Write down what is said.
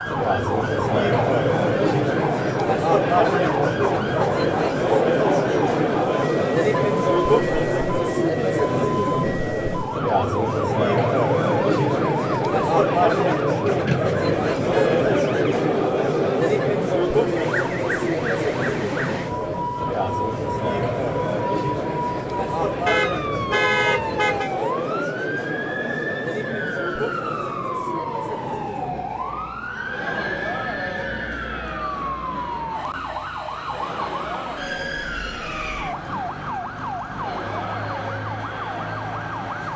(no speech)